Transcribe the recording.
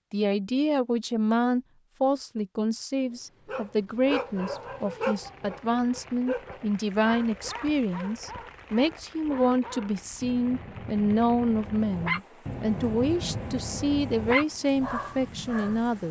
The idea which a man falsely conceives of the greatness of his advancement in divine experience, makes him want to be seen and known of men, and to wish to see the very same perfection in others.